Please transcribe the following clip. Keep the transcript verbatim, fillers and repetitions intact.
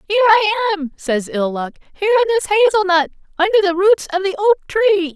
"Here I am," says Ill Luck, "here in this hazelnut, under the roots of the oak tree."